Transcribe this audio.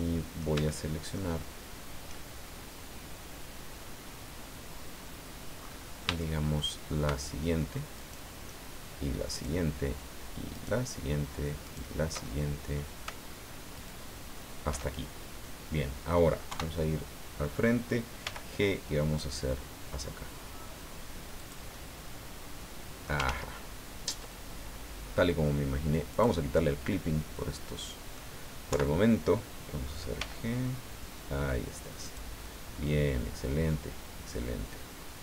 y voy a seleccionar, digamos, la siguiente y la siguiente y la siguiente y la siguiente hasta aquí. Bien, ahora vamos a ir al frente G y vamos a hacer hacia acá. Ajá, tal y como me imaginé. Vamos a quitarle el clipping por el momento. Vamos a hacer G. Ahí estás. Bien, excelente, excelente.